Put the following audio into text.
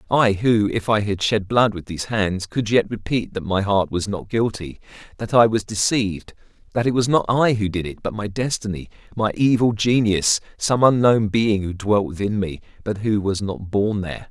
I who, if I had shed blood with these hands, could yet repeat that my heart was not guilty, that I was deceived, that it was not I who did it, but my destiny, my evil genius, some unknown being who dwelt within me, but who was not born there.